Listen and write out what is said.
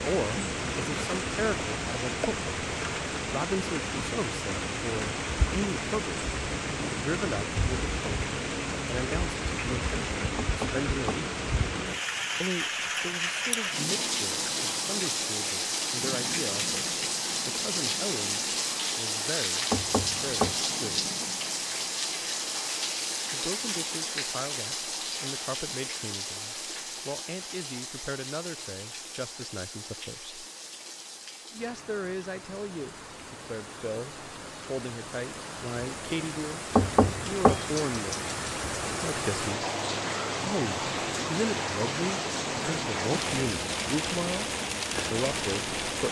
Or is it some character out of a book? Robinson Crusoe said, for any purpose, driven up with a coach and announced his intention of spending a week. Only there was a sort of mixture of Sunday school books and their idea of it. The cousin Helen was very, very good. The broken dishes were piled up and the carpet made clean again, while Aunt Izzy prepared another tray just as nice as the first. "Yes, there is, I tell you," declared Phil, holding her tight. "Why, Katie dear, you're a born girl. No kisses. Oh, isn't it lovely? There's the most moon tomorrow?" Interrupted, but